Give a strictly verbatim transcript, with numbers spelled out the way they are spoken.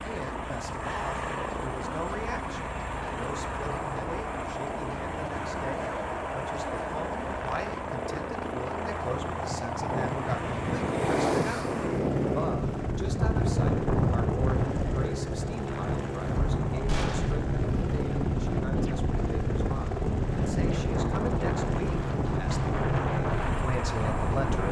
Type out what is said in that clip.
and Festival happened. There was no reaction. No splitting belly or shaking hand the next day, but just the calm, quiet, contented feeling that goes with the sense of them who got completely rested out. Above, just out of sight, our board with the grace of steam pile drivers engaged in stripping the day when she guides us with Baker's mom and say she is coming next week, asked the old lady, glancing at the letter